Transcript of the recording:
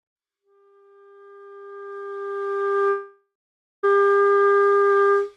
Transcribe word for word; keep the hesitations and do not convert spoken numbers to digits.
(no speech)